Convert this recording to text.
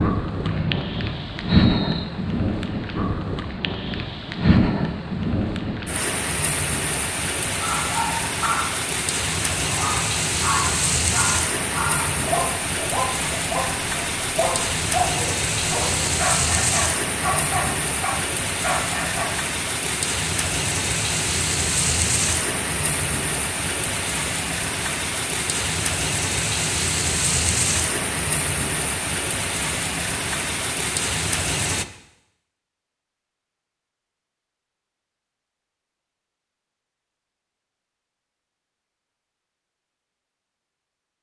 (no speech)